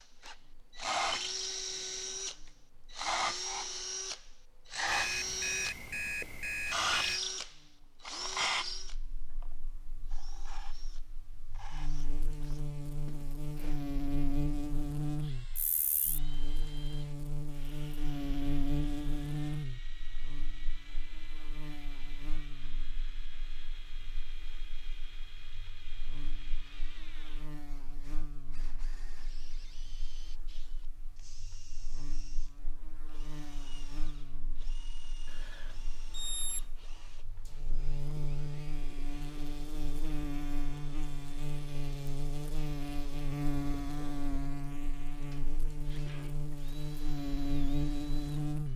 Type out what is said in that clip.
(no speech)